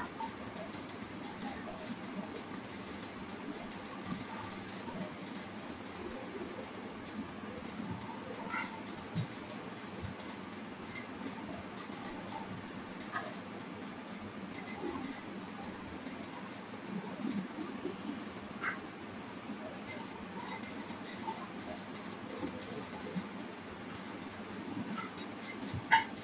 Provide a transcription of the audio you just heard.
(no speech)